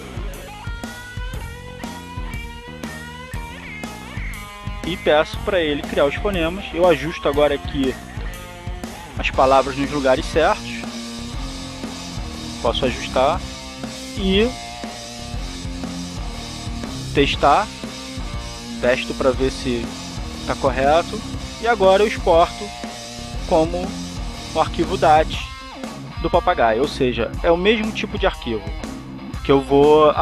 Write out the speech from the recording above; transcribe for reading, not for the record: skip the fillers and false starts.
E peço para ele criar os fonemas. Eu ajusto agora aqui as palavras nos lugares certos. Posso ajustar e testar. Testo para ver se está correto. E agora eu exporto como o arquivo DAT do papagaio. Ou seja, é o mesmo tipo de arquivo que eu vou